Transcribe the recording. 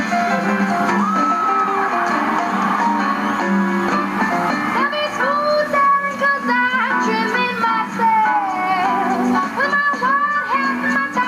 (no speech)